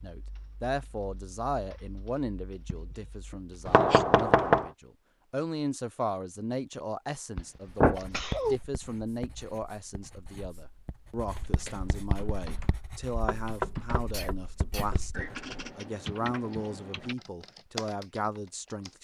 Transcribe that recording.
Note, therefore, desire in one individual differs from desire in another individual, only insofar as the nature or essence of the one differs from the nature or essence of the other. Rock that stands in my way, till I have powder enough to blast it. I get around the laws of a people, till I have gathered strength